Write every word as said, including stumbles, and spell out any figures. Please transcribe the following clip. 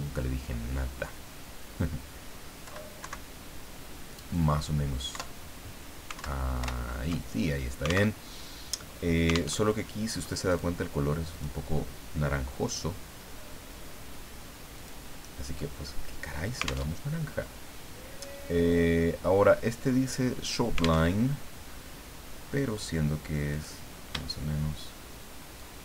Nunca le dije nada. Más o menos. Ahí, sí, ahí está bien. Eh, solo que aquí, si usted se da cuenta, el color es un poco naranjoso. Así que, pues, ¿qué caray? Se lo damos naranja. Eh, ahora, este dice short line, pero siendo que es más o menos